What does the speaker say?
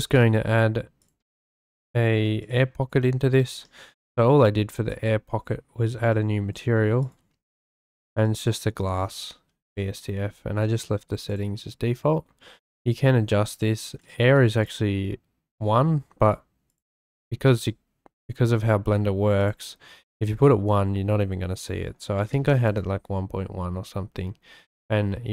just going to add a air pocket into this. So all I did for the air pocket was add a new material, and it's just a glass BSTF, and I just left the settings as default. You can adjust this. Air is actually 1, but because of how Blender works, if you put it 1, you're not even going to see it. So I think I had it like 1.1 or something, and